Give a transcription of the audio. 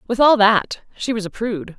With all that, she was a prude.